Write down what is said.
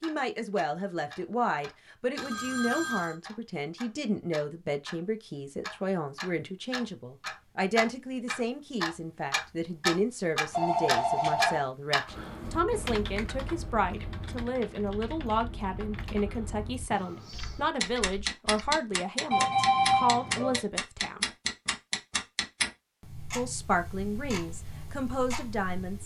He might as well have left it wide, but it would do no harm to pretend he didn't know the bedchamber keys at Troyon's were interchangeable. Identically the same keys, in fact, that had been in service in the days of Marcel the Wretched. Thomas Lincoln took his bride to live in a little log cabin in a Kentucky settlement, not a village or hardly a hamlet, called Elizabethtown. Full sparkling rings, composed of diamonds,